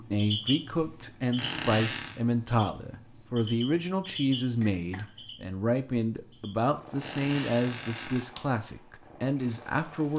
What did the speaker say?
a pre-cooked and spiced Emmentaler, for the original cheese is made and ripened about the same as the Swiss classic, and is afterwards